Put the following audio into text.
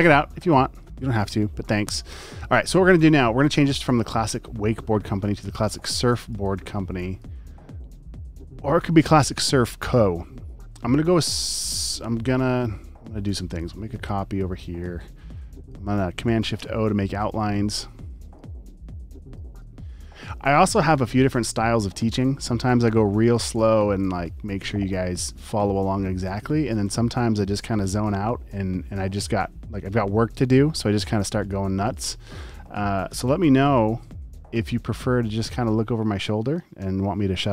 Check it out if you want. You don't have to, but thanks. All right, so what we're going to do now, we're going to change this from the classic wakeboard company to the classic surfboard company. Or it could be classic surf co. I'm going to go with, I'm going to do some things. Make a copy over here. I'm going to Command-Shift-O to make outlines. I also have a few different styles of teaching. Sometimes I go real slow and like make sure you guys follow along exactly. And then sometimes I just kind of zone out and I just got like, I've got work to do. So I just kind of start going nuts. So let me know if you prefer to just kind of look over my shoulder and want me to shut